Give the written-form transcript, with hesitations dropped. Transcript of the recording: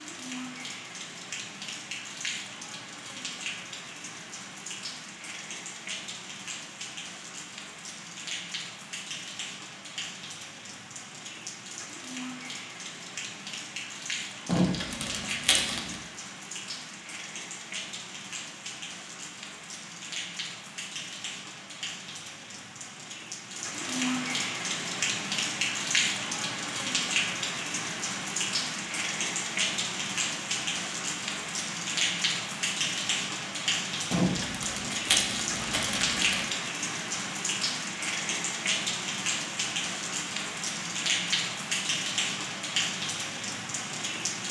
(no speech)